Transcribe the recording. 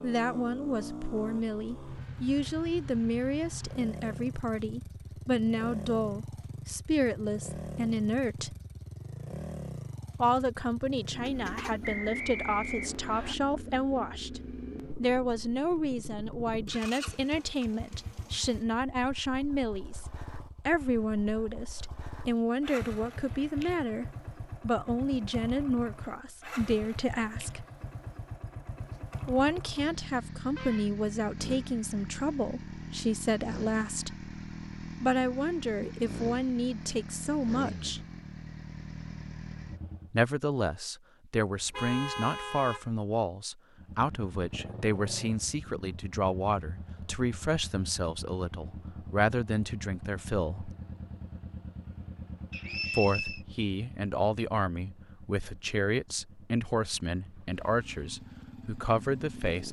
That one was poor Millie, usually the merriest in every party, but now dull, spiritless, and inert. All the company china had been lifted off its top shelf and washed. There was no reason why Janet's entertainment should not outshine Millie's. Everyone noticed and wondered what could be the matter, but only Janet Norcross dared to ask. "One can't have company without taking some trouble," she said at last. "But I wonder if one need take so much." Nevertheless, there were springs not far from the walls, out of which they were seen secretly to draw water, to refresh themselves a little, rather than to drink their fill. Forth he and all the army, with chariots and horsemen and archers, who covered the face